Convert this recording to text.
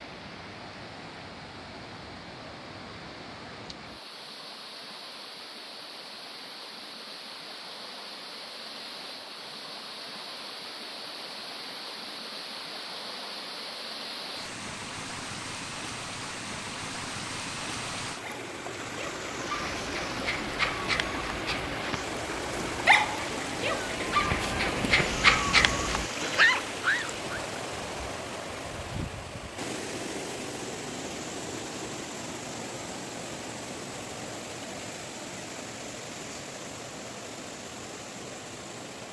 (no speech)